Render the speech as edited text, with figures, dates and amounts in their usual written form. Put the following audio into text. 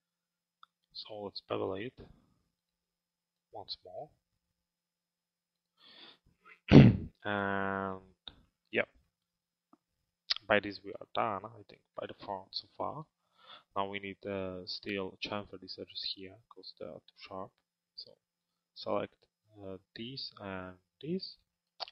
So let's bevel it once more. And yeah, by this we are done, I think, by the font so far. Now we need still chamfer these edges here because they are too sharp. So select these and these,